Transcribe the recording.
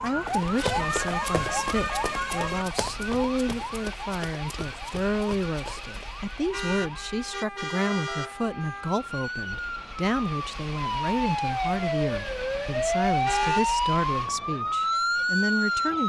I often wish myself on a spit, revolved slowly before the fire until thoroughly roasted. At these words, she struck the ground with her foot and a gulf opened, down which they went right into the heart of the earth, in silence to this startling speech, and then returning